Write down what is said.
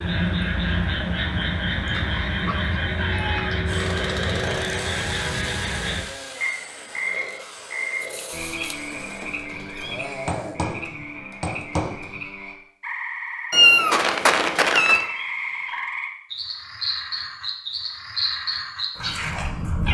(no speech)